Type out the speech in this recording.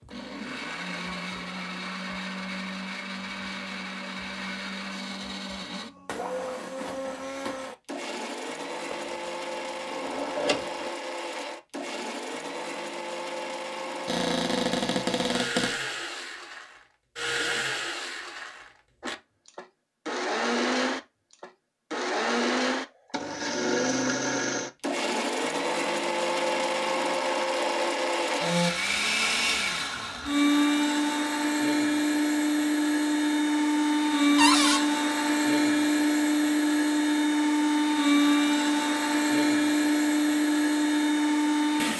(no speech)